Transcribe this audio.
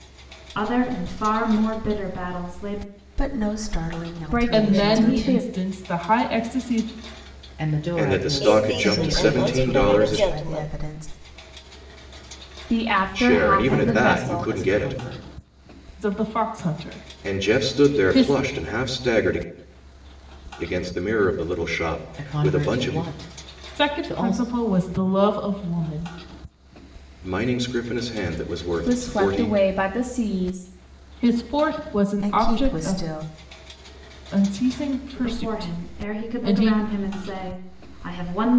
Other and far more bitter battles lay, but no startling note. And then he instanced the high ecstasy and that the stock had jumped to $17 evidence. The after share, and even at that, you couldn't get it. Of the fox hunter. And Jeff stood there flushed and half staggered against the mirror of the little shop with a bunch of... Second principle was the love of woman. Mining scrip in his hand that was worth was swept away by the seas. His fourth was an object was still unceasing pursuit. Ere he could look around him and say, I have won